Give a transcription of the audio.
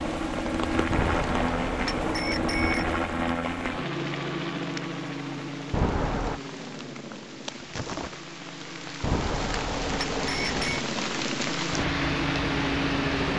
(no speech)